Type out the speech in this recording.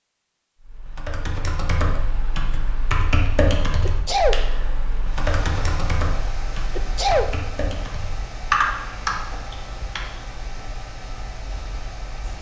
(no speech)